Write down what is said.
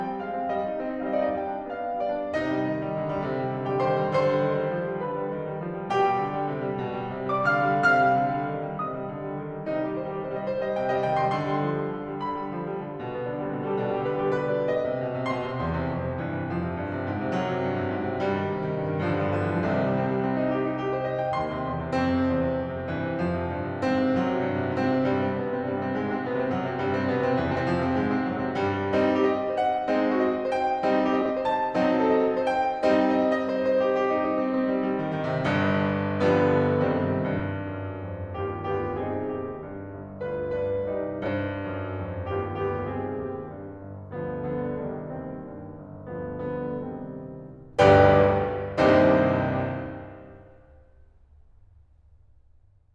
(no speech)